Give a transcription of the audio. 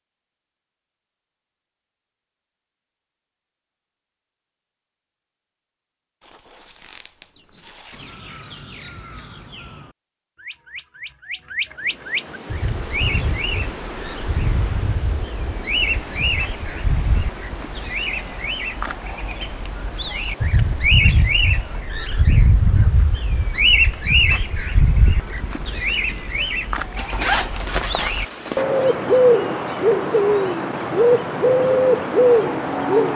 (no speech)